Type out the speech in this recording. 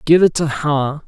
Give it to her.